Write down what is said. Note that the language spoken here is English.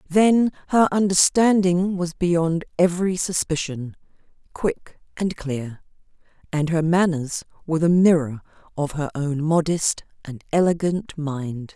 Then her understanding was beyond every suspicion, quick and clear, and her manners were the mirror of her own modest and elegant mind.